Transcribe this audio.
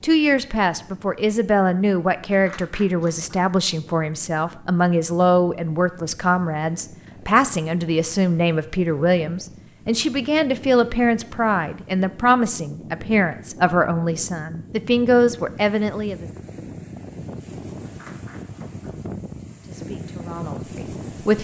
2 years passed before Isabella knew what character Peter was establishing for himself among his low and worthless comrades, passing under the assumed name of Peter Williams, and she began to feel a parent's pride in the promising appearance of her only son. The Fingos were evidently of the to speak to Ronald. With